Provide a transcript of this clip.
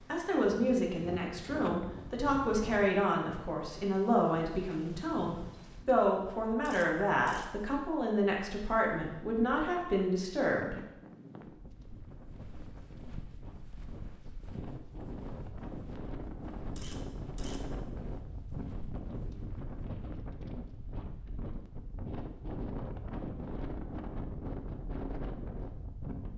As there was music in the next room, the talk was carried on, of course, in a low and becoming tone, though, for the matter of that, the couple in the next apartment would not have been disturbed.